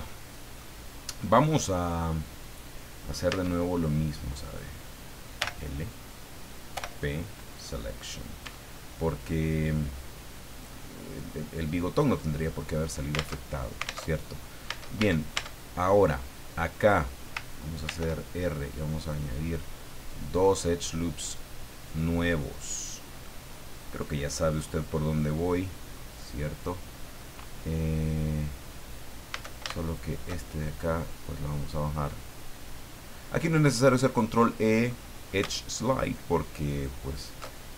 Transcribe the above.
Vamos a hacer de nuevo lo mismo, ¿sabe? L, P, Selection. Porque el bigotón no tendría por qué haber salido afectado, ¿cierto? Bien, ahora, acá, vamos a hacer R y vamos a añadir 2 edge loops nuevos. Creo que ya sabe usted por dónde voy, ¿cierto? Solo que este de acá pues lo vamos a bajar. Aquí no es necesario hacer control E edge slide porque pues